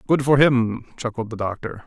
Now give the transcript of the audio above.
Good for him, chuckled the doctor.